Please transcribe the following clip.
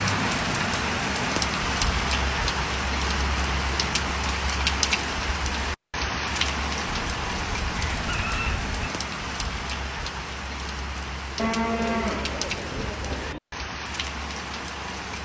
(no speech)